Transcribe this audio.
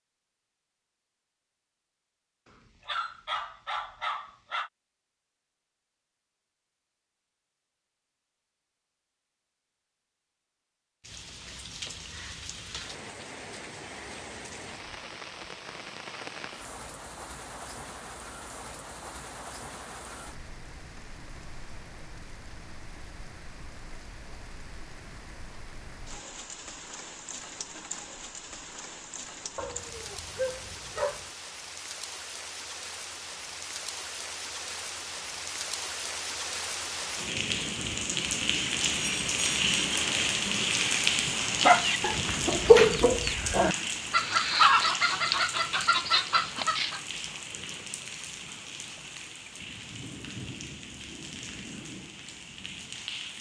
(no speech)